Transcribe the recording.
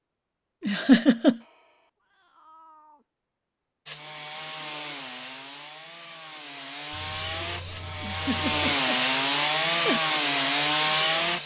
(no speech)